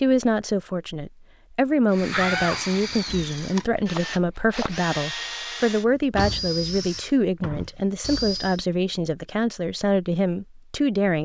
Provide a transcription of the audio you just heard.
He was not so fortunate. Every moment brought about some new confusion and threatened to become a perfect babble, for the worthy bachelor was really too ignorant, and the simplest observations of the counselor sounded to him too daring